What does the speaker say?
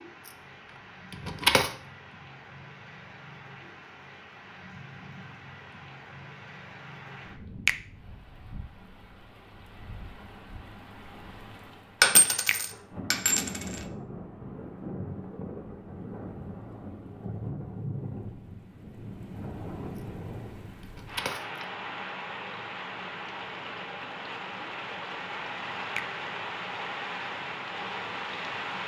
(no speech)